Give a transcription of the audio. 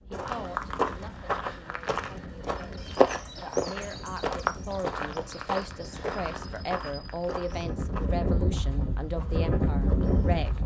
He thought that nothing could be more profoundly opposed that a mere act of authority which sufficed to suppress for ever all the events of the Revolution and of the Empire, wrecked,